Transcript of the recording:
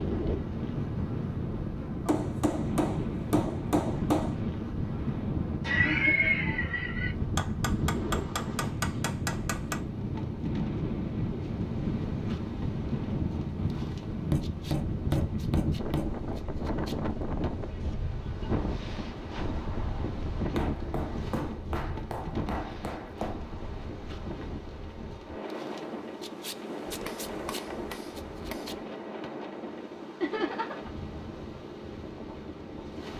(no speech)